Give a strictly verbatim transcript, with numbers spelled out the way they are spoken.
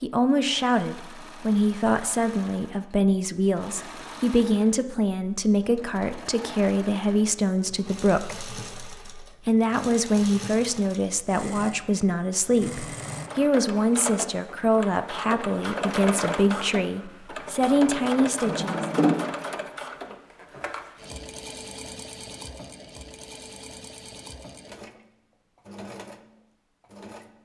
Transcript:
He almost shouted when he thought suddenly of Benny's wheels. He began to plan to make a cart to carry the heavy stones to the brook. And that was when he first noticed that Watch was not asleep. Here was one sister curled up happily against a big tree, setting tiny stitches.